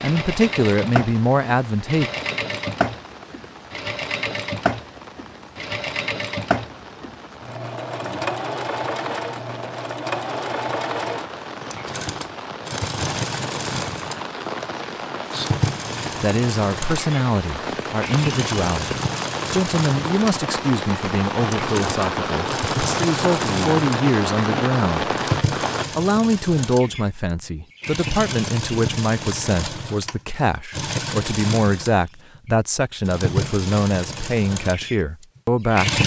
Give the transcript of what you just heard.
and in particular it may be more advantageous that is our personality, our individuality. Gentlemen, you must excuse me for being over-philosophical. It's the result of 40 years underground. Allow me to indulge my fancy. The department into which Mike was sent was the cash, or to be more exact, that section of it which was known as paying cashier. Go back